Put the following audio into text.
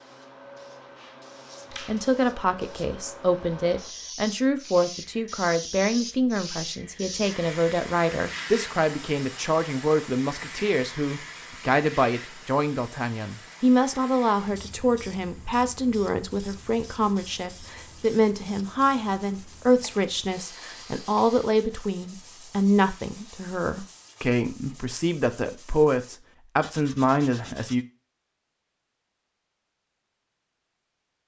and took out a pocket-case, opened it, and drew forth the 2 cards bearing the finger impressions he had taken of Odette Rider. This card became the charging word for the musketeers who, guided by it, joined D'Artagnan. He must not allow her to torture him past endurance with her frank comradeship that meant to him high heaven, earth's richness, and all that lay between, and nothing to her. Kay perceived that the poet, absent-minded as you